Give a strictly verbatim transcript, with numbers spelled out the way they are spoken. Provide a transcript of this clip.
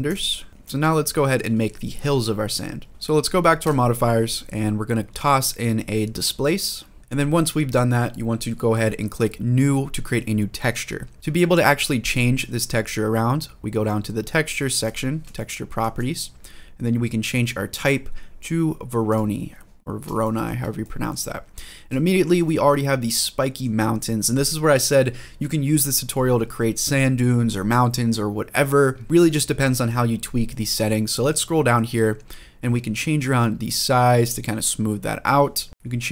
So now let's go ahead and make the hills of our sand. So let's go back to our modifiers and we're going to toss in a displace. And then once we've done that, you want to go ahead and click new to create a new texture. To be able to actually change this texture around, we go down to the texture section, texture properties, and then we can change our type to Voronoi or Voronoi, however you pronounce that. And immediately we already have these spiky mountains. And this is where I said you can use this tutorial to create sand dunes or mountains or whatever. Really just depends on how you tweak these settings. So let's scroll down here and we can change around the size to kind of smooth that out. You can change